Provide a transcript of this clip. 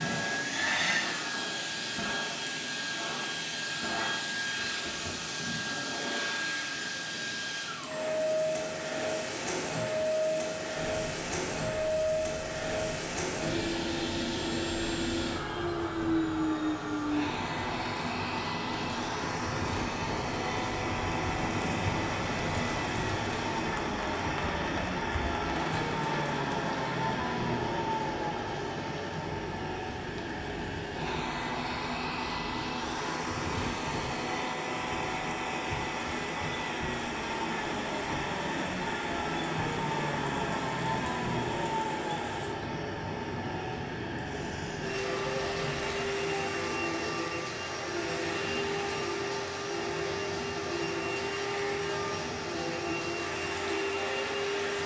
(no speech)